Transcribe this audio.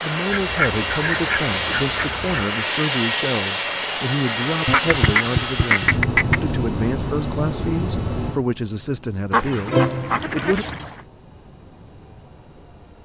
The miner's head had come with a crash against the corner of the surgery shelves, and he had dropped heavily onto the ground. To advance those class fees, for which his assistant had appealed, it would have...